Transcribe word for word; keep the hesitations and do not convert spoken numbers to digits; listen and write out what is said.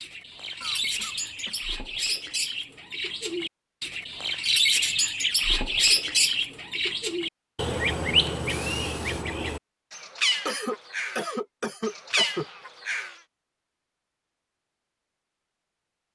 (no speech)